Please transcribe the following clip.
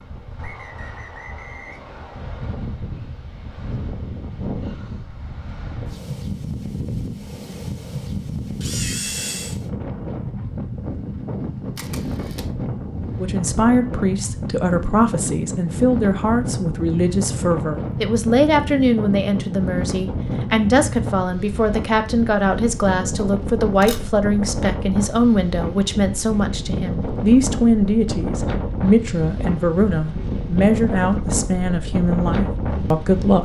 which inspired priests to utter prophecies and filled their hearts with religious fervor. It was late afternoon when they entered the Mersey, and dusk had fallen before the captain got out his glass to look for the white fluttering speck in his own window, which meant so much to him. These twin deities, Mitra and Varuna, measured out the span of human life. Good luck.